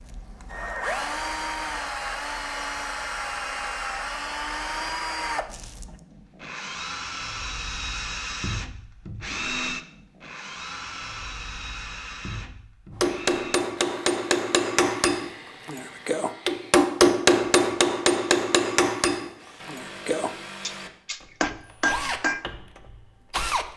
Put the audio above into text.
Go.